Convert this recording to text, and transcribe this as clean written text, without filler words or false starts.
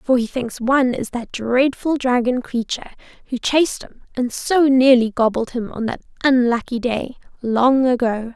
for he thinks one is that dreadful dragon creature who chased him and so nearly gobbled him on that unlucky day long ago.